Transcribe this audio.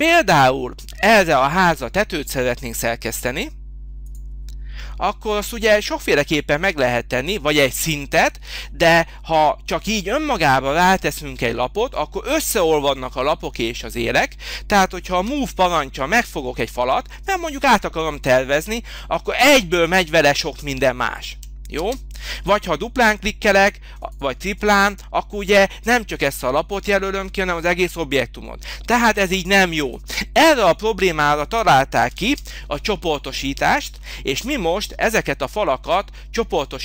például erre a házra tetőt szeretnénk szerkeszteni, akkor azt ugye sokféleképpen meg lehet tenni, vagy egy szintet, de ha csak így önmagában ráteszünk egy lapot, akkor összeolvadnak a lapok és az élek, tehát hogyha a move parancsal megfogok egy falat, mert mondjuk át akarom tervezni, akkor egyből megy vele sok minden más. Jó? Vagy ha duplán klikkelek, vagy triplán, akkor ugye nem csak ezt a lapot jelölöm ki, hanem az egész objektumot. Tehát ez így nem jó. Erre a problémára találták ki a csoportosítást, és mi most ezeket a falakat csoportosítjuk.